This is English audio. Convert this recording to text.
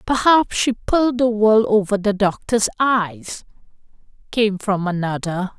Perhaps she pulled the wool over the doctor's eyes, came from another.